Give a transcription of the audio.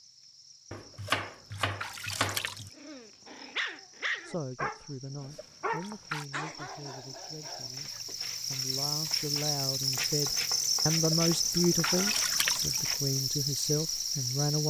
So got through the night. Then the Queen looked at her with a dreadful and laughed aloud and said, "I'm the most beautiful," said the Queen to herself, and ran away.